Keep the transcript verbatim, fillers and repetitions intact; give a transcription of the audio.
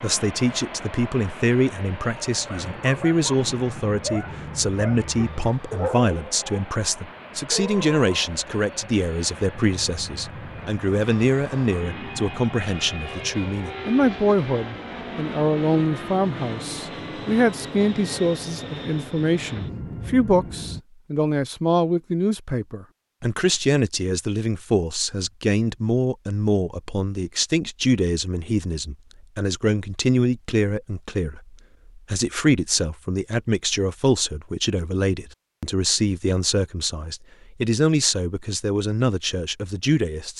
Thus they teach it to the people in theory and in practice, using every resource of authority, solemnity, pomp and violence to impress them. Succeeding generations corrected the errors of their predecessors and grew ever nearer and nearer to a comprehension of the true meaning. In my boyhood, in our lonely farmhouse, we had scanty sources of information, few books, and only a small weekly newspaper. And Christianity as the living force has gained more and more upon the extinct Judaism and heathenism, and has grown continually clearer and clearer, as it freed itself from the admixture of falsehood which had overlaid it, and to receive the uncircumcised. It is only so because there was another church of the Judaists